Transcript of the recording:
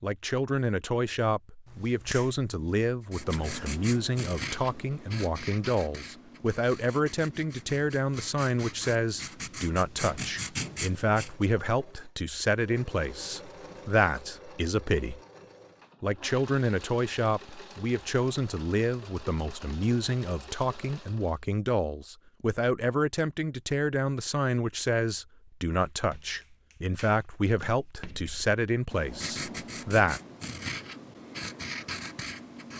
Like children in a toy shop, we have chosen to live with the most amusing of talking and walking dolls, without ever attempting to tear down the sign which says, "Do not touch." In fact, we have helped to set it in place. That is a pity. Like children in a toy shop, we have chosen to live with the most amusing of talking and walking dolls, without ever attempting to tear down the sign which says, "Do not touch." In fact, we have helped to set it in place. That